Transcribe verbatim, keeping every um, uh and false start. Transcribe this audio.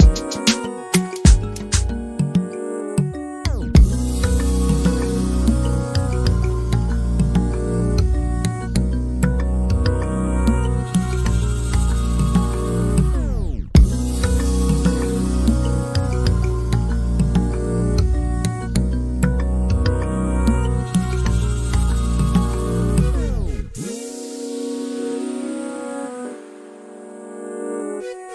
(no speech)